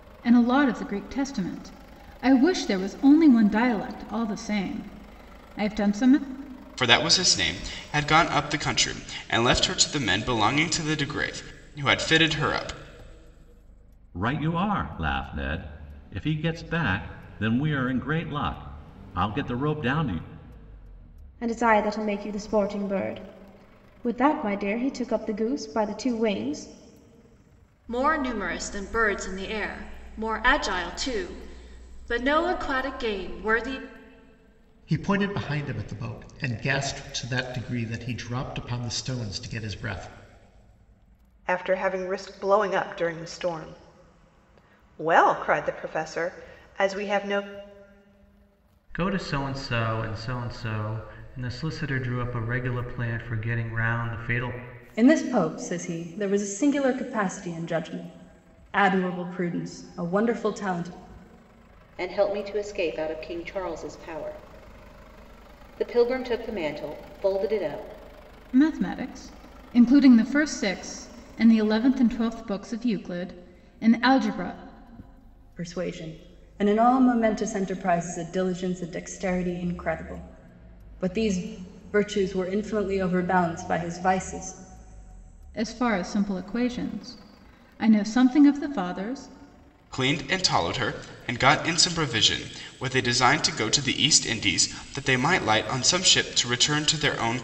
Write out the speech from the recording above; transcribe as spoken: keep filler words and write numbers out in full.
and a lot of the Greek Testament. I wish there was only one dialect, all the same. I have done some, for that was his name, had gone up the country, and left her to the men belonging to the De Grave, who had fitted her up. Right you are, laughed Ned. If he gets back, then we are in great luck. I'll get the rope down to you. And it's I that'll make you the sporting bird. With that, my dear, he took up the goose by the two wings. More numerous than birds in the air, more agile too, but no aquatic game worthy. He pointed behind him at the boat, and gasped to that degree that he dropped upon the stones to get his breath. After having risked blowing up during the storm. Well, cried the professor, as we have no... Go to so-and-so and so-and-so, and the solicitor drew up a regular plan for getting round the fatal... In this Pope, says he, there was a singular capacity in judgment, admirable prudence, a wonderful talent, and helped me to escape out of King Charles's power. The pilgrim took the mantle, folded it up. Mathematics, including the first six, and the eleventh and twelfth books of Euclid, and algebra, persuasion, and in all momentous enterprises a diligence and dexterity incredible. But these virtues were infinitely overbalanced by his vices. As far as simple equations, I know something of the fathers, cleaned and tallowed her, and got in some provision, with a design to go to the East Indies, that they might light on some ship to return to their own